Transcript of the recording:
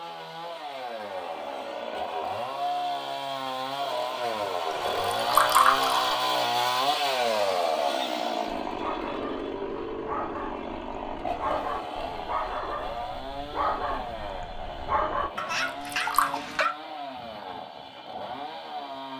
(no speech)